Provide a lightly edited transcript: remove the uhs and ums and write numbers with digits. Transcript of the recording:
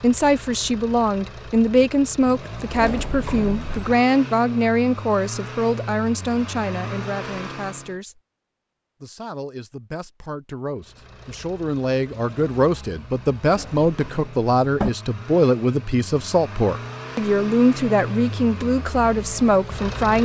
In Cypher's she belonged. In the bacon smoke, the cabbage perfume, the grand Wagnerian chorus of hurled ironstone china and rattling casters. The saddle is the best part to roast. The shoulder and leg are good roasted, but the best mode to cook the latter is to boil it with a piece of salt pork. The figure loomed through that reeking blue cloud of smoke from frying